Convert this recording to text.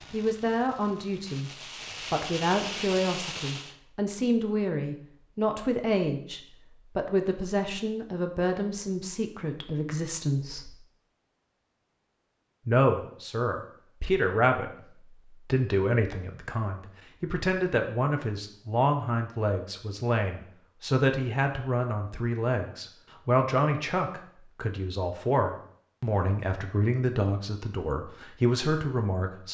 He was there on duty, but without curiosity, and seemed weary, not with age, but with the possession of a burdensome secret of existence. No, sir, Peter Rabbit didn't do anything of the kind. He pretended that one of his long hind legs was lame, so that he had to run on 3 legs, while Johnny Chuck could use all 4. One morning, after greeting the dogs at the door, he was heard to remark